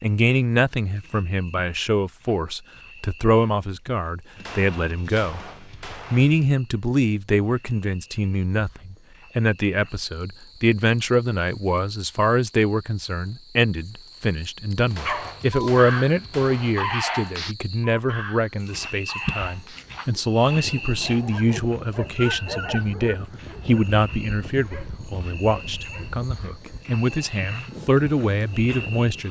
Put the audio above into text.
and gaining nothing from him by a show of force to throw him off his guard, they had let him go, meaning him to believe they were convinced he knew nothing, and that the episode, the adventure of the night, was, as far as they were concerned, ended, finished, and done with. If it were a minute or a year he stood there, he could never have reckoned the space of time, and so long as he pursued the usual avocations of Jimmie Dale, he would not be interfered with, only watched, on the hook, and with his hand flirted away a bead of moisture